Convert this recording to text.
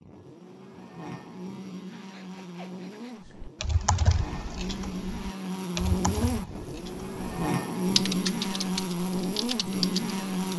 (no speech)